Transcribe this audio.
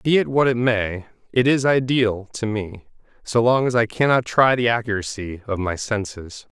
Be it what it may, it is ideal to me, so long as I cannot try the accuracy of my senses.